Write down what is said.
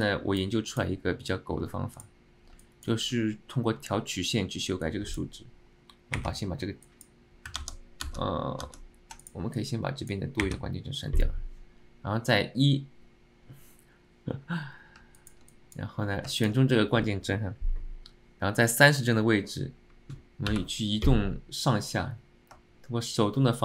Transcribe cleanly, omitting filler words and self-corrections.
那我研究出来一个比较狗的方法，就是通过调曲线去修改这个数值。我们先把这个，我们可以先把这边的多余的关键帧删掉，然后在然后呢选中这个关键帧哈，然后在30帧的位置，我们去移动上下，通过手动的方